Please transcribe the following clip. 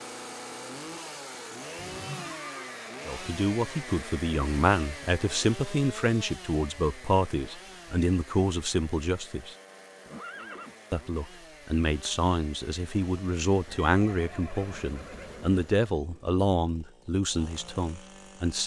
To do what he could for the young man, out of sympathy and friendship towards both parties, and in the cause of simple justice. That look, and made signs as if he would resort to angrier compulsion, and the devil, alarmed, loosened his tongue, and